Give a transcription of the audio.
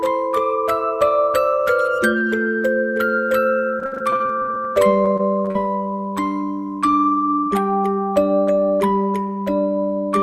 (no speech)